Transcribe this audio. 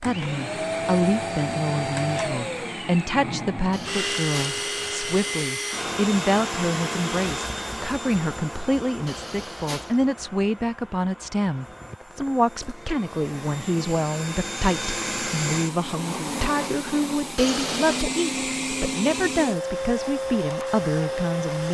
Suddenly, a leaf bent lower than usual and touched the Padfoot girl. Swiftly, it enveloped her in its embrace, covering her completely in its thick folds, and then it swayed back upon its stem. Some walks mechanically when he's wound up tight, and leave a hungry tiger who would baby love to eat, but never does because we feed him other kinds of meat.